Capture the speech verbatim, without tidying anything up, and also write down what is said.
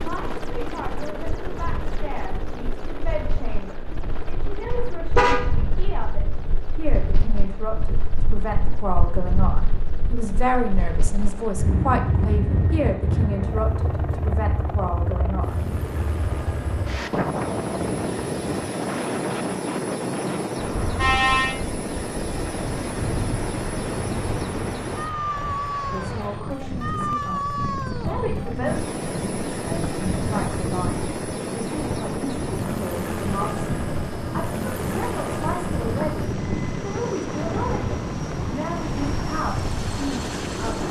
Possibly Harper went to the back stairs, used the bedchamber. He knows where she keeps the key of it. Here the king interrupted to prevent the quarrel going on. He was very nervous and his voice quite quavered. Here the king interrupted to prevent the quarrel going on. The small cushion to sit on. It's very provoking, he said, in the right line. His voice quite easily clear to the master. I've put several slices already. What are we doing on it? Now we move out.